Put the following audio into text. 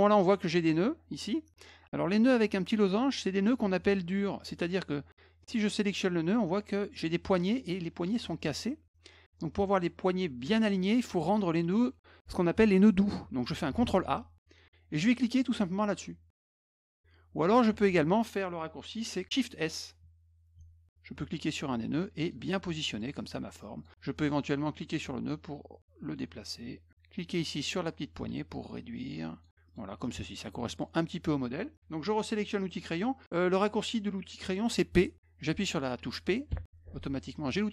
Bon, là on voit que j'ai des nœuds ici. Alors les nœuds avec un petit losange, c'est des nœuds qu'on appelle durs. C'est-à-dire que si je sélectionne le nœud, on voit que j'ai des poignées et les poignées sont cassées. Donc pour avoir les poignées bien alignées, il faut rendre les nœuds, ce qu'on appelle les nœuds doux. Donc je fais un CTRL A et je vais cliquer tout simplement là-dessus. Ou alors je peux également faire le raccourci, c'est SHIFT S. Je peux cliquer sur un des nœuds et bien positionner comme ça ma forme. Je peux éventuellement cliquer sur le nœud pour le déplacer. Cliquer ici sur la petite poignée pour réduire. Voilà, comme ceci, ça correspond un petit peu au modèle. Donc je resélectionne l'outil crayon. Le raccourci de l'outil crayon, c'est P. J'appuie sur la touche P. Automatiquement, j'ai l'outil